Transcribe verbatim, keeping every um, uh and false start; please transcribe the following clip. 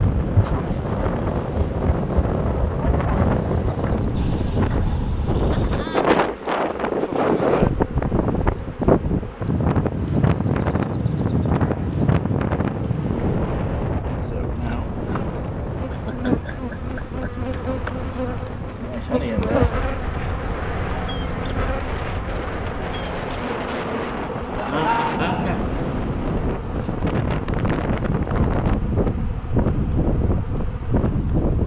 Nice honey in there.